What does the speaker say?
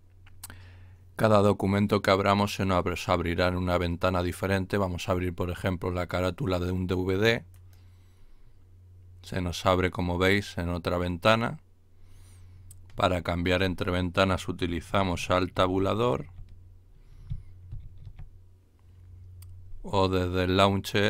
Cada documento que abramos se nos abrirá en una ventana diferente. Vamos a abrir, por ejemplo, la carátula de un DVD. Se nos abre, como veis, en otra ventana. Para cambiar entre ventanas utilizamos Alt Tabulador. O desde el Launcher